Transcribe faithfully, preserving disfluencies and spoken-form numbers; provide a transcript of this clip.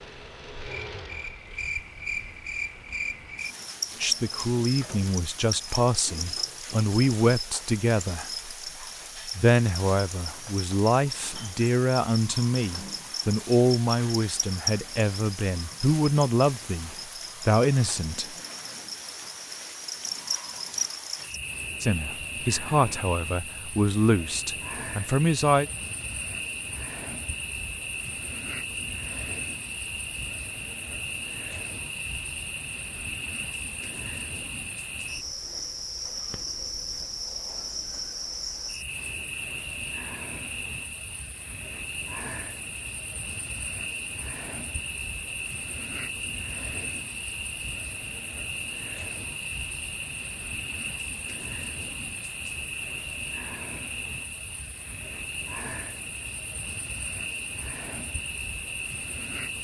The cool evening was just passing, and we wept together. Then, however, was life dearer unto me than all my wisdom had ever been. Who would not love thee, thou innocent sinner? His heart, however, was loosed, and from his eye